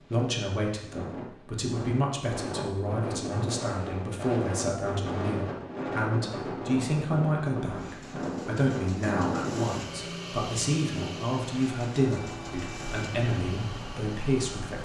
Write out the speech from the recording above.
Luncheon awaited them, but it would be much better to arrive at an understanding before they sat down to the meal. And, do you think I might go back? I don't mean now at once, but this evening after you've had dinner. And Emmeline, though pierced with